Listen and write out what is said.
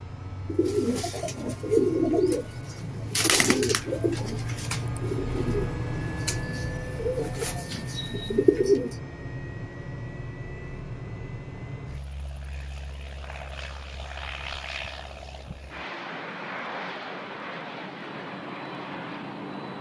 (no speech)